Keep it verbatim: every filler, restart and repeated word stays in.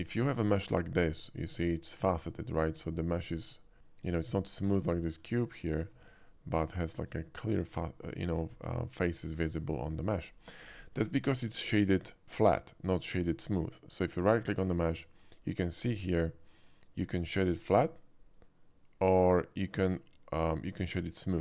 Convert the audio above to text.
If you have a mesh like this, you see it's faceted, right? So the mesh is, you know, it's not smooth like this cube here, but has like a clear, fa you know, uh, faces visible on the mesh. That's because it's shaded flat, not shaded smooth. So if you right click on the mesh, you can see here, you can shade it flat, or you can um, you can shade it smooth.